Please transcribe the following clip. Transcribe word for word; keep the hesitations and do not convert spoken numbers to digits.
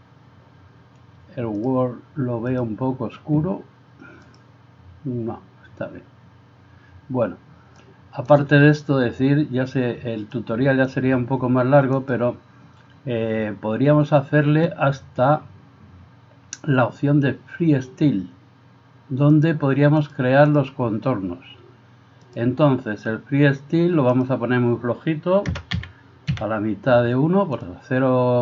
El Word lo veo un poco oscuro. No, está bien. Bueno, aparte de esto, decir, ya sé, el tutorial ya sería un poco más largo, pero eh, podríamos hacerle hasta la opción de Freestyle, donde podríamos crear los contornos. Entonces el Freestyle lo vamos a poner muy flojito, a la mitad de uno, por cero